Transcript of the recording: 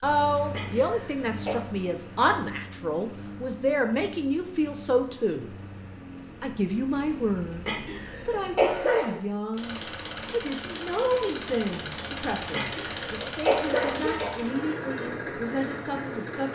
Oh, the only thing that struck me as unnatural was their making you feel so too. I give you my word, but I was so young. I didn't know anything. Pressing. The statement did not immediately present itself as a subject